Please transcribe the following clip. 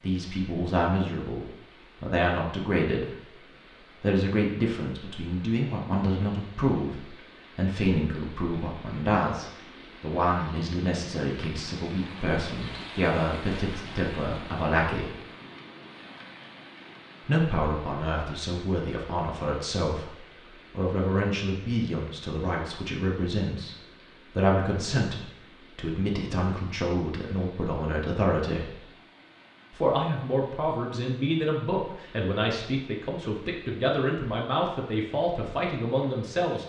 These peoples are miserable, but they are not degraded. There is a great difference between doing what one does not approve and feigning to approve what one does. The one is the necessary case of a weak person, the other the fit temper of a lackey. No power upon earth is so worthy of honor for itself, or of reverential obedience to the rights which it represents, that I would consent to admit it uncontrolled and all predominant authority. For I have more proverbs in me than a book, and when I speak they come so thick together into my mouth that they fall to fighting among themselves,